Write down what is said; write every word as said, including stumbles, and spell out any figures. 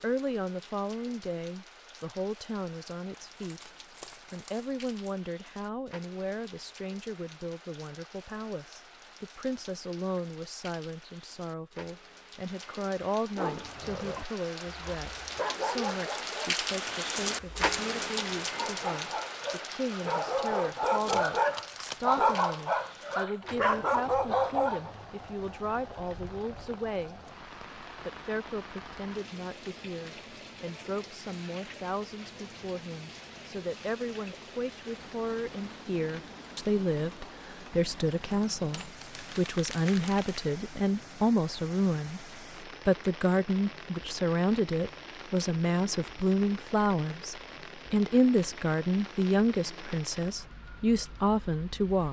Early on the following day the whole town was on its feet, and everyone wondered how and where the stranger would build the wonderful palace. The Princess alone was silent and sorrowful, and had cried all night till her pillow was wet, so much did she take the fate of the beautiful youth to heart. The King in his terror called out, "Stop a moment, I will give you half my kingdom if you will drive all the wolves away." But Ferko pretended not to hear, and drove some more thousands before him, so that everyone quaked with horror and fear. Where they lived there stood a castle, which was uninhabited and almost a ruin, but the garden which surrounded it was a mass of blooming flowers, and in this garden the youngest Princess used often to walk.